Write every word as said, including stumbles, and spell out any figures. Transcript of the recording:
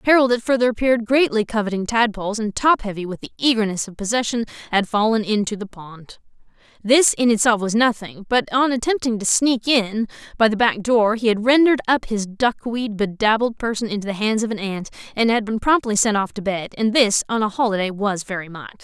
Harold had further appeared greatly coveting tadpoles, and Top-Heavy, with the eagerness of possession, had fallen into the pond. This in itself was nothing, but on attempting to sneak in by the back door, he had rendered up his duckweed-bedabbled person into the hands of an ant, and had been promptly sent off to bed, and this, on a holiday, was very much.